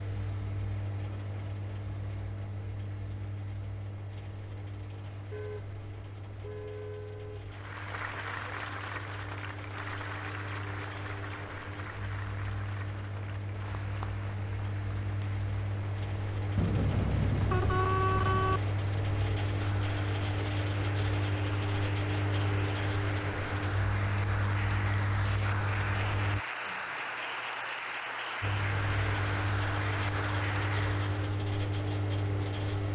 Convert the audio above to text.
(no speech)